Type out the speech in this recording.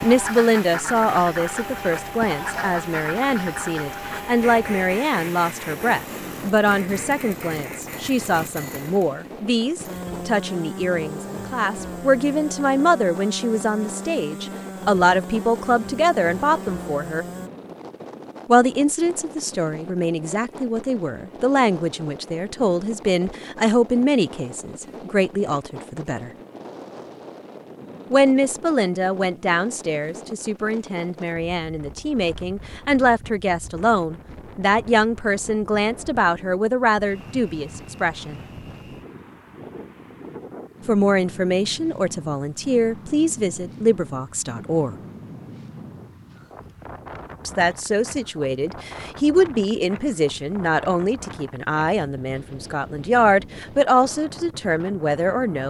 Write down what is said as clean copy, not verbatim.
Miss Belinda saw all this at the first glance, as Marianne had seen it, and like Marianne, lost her breath. But on her second glance, she saw something more. These, touching the earrings and clasp, were given to my mother when she was on the stage. A lot of people clubbed together and bought them for her. While the incidents of the story remain exactly what they were, the language in which they are told has been, I hope in many cases, greatly altered for the better. When Miss Belinda went downstairs to superintend Marianne in the tea-making and left her guest alone, that young person glanced about her with a rather dubious expression. For more information or to volunteer, please visit LibriVox.org. That's so situated, he would be in position not only to keep an eye on the man from Scotland Yard, but also to determine whether or no